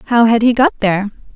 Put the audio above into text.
How had he got there?